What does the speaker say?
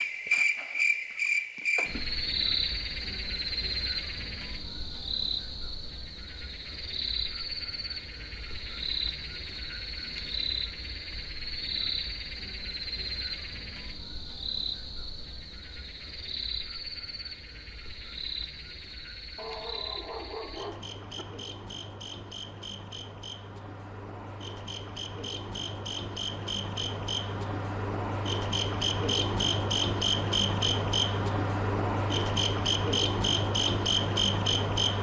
(no speech)